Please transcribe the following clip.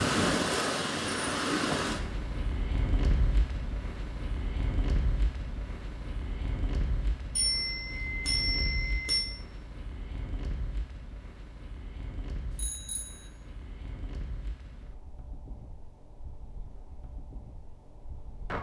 (no speech)